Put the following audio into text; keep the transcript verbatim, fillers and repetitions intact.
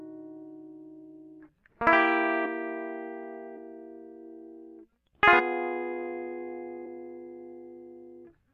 (no speech)